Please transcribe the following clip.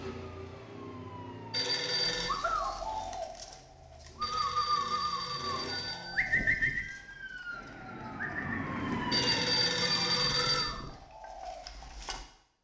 (no speech)